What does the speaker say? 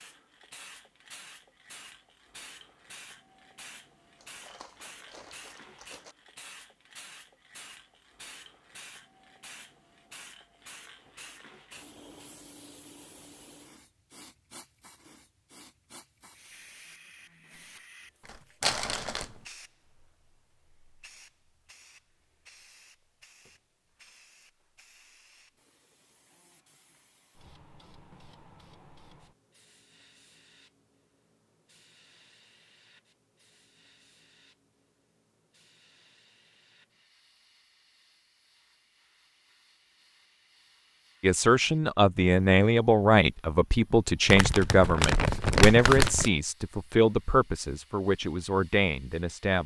The assertion of the inalienable right of a people to change their government whenever it ceased to fulfill the purposes for which it was ordained and established.